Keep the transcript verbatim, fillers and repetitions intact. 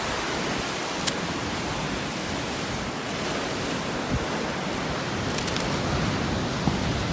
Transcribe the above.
(no speech)